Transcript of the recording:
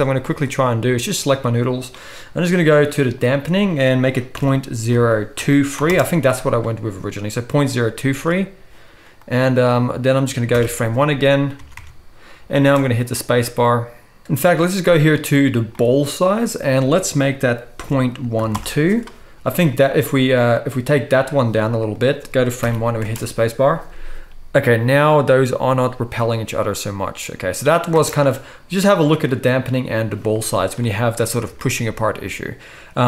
I'm going to quickly try and do is just select my noodles. I'm just going to go to the dampening and make it 0.023. I think that's what I went with originally. So 0.023. And then I'm just going to go to frame 1 again. And now I'm going to hit the space bar. In fact, let's just go here to the ball size and let's make that 0.12. I think that if we take that one down a little bit, go to frame 1 and we hit the space bar. Okay, now those are not repelling each other so much. Okay, so that was kind of, just have a look at the dampening and the ball size when you have that sort of pushing apart issue.